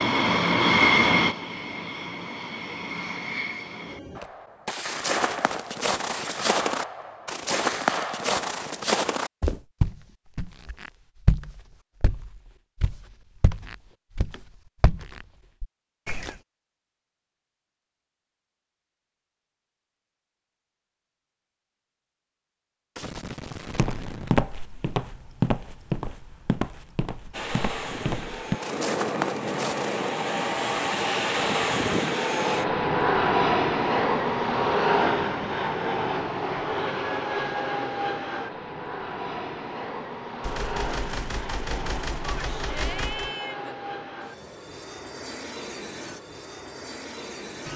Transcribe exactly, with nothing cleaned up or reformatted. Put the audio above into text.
Shame.